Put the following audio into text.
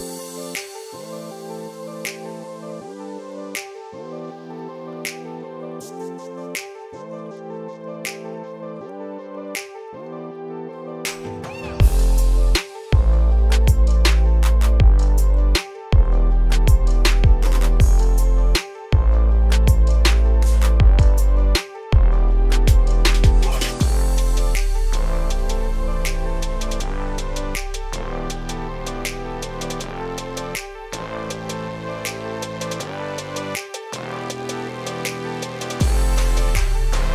(no speech)